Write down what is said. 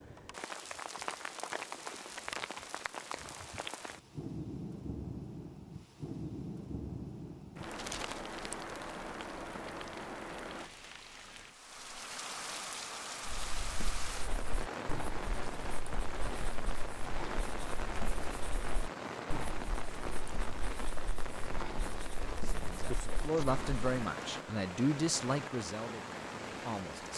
Lord loved it very much, and I do dislike Griselda almost